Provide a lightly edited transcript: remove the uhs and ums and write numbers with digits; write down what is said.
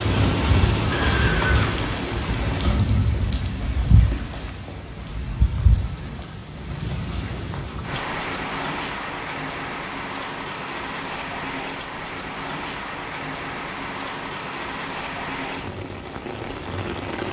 (no speech)